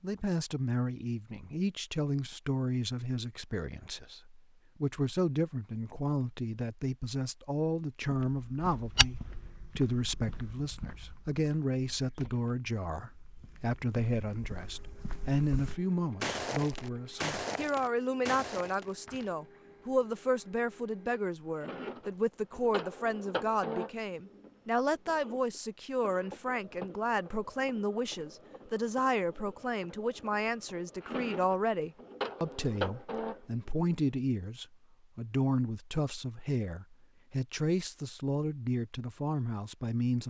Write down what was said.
They passed a merry evening, each telling stories of his experiences, which were so different in quality that they possessed all the charm of novelty to the respective listeners. Again, Ray set the door ajar after they had undressed, and in a few moments both were asleep. Here are Illuminato and Agostino, who of the first barefooted beggars were, that with the cord the friends of God became. Now let thy voice secure and frank and glad proclaim the wishes, the desire proclaim, to which my answer is decreed already. Tail and pointed ears, adorned with tufts of hair, had traced the slaughtered deer to the farmhouse by means of